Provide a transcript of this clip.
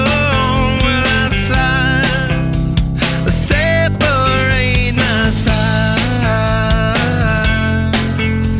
(no speech)